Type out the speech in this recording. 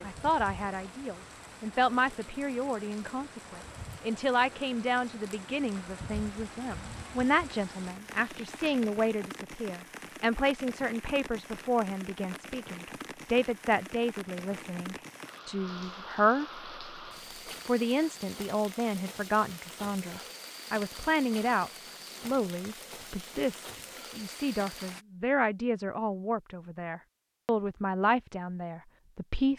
I thought I had ideals and felt my superiority in consequence, until I came down to the beginnings of things with them. When that gentleman, after seeing the waiter disappear, and placing certain papers before him, began speaking, David sat dazedly listening. To her? For the instant the old man had forgotten Cassandra. I was planning it out, slowly, but this, you see, Doctor, their ideas are all warped over there. Filled with my life down there, the peace